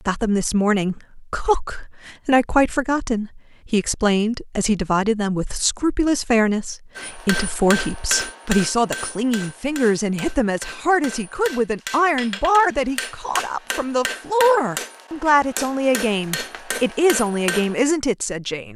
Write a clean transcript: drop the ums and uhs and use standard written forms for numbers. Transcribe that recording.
"Got them this morning. Cook! And I'd quite forgotten," he explained as he divided them with scrupulous fairness into 4 heaps. But he saw the clinging fingers and hit them as hard as he could with an iron bar that he caught up from the floor. "I'm glad it's only a game. It is only a game, isn't it?" said Jane.